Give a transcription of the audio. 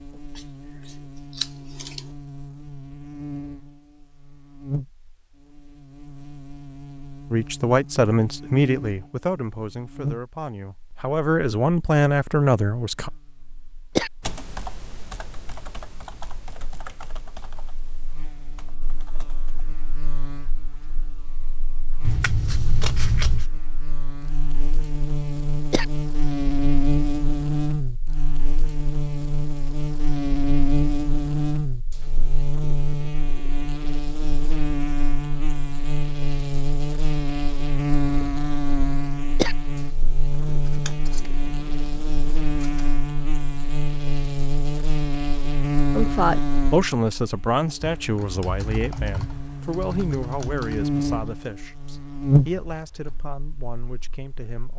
Reach the white settlements immediately without imposing further upon you. However, as one plan after another was Motionless as a bronze statue was the wily ape-man, for well he knew how wary is Masada fish. He at last hit upon one which came to him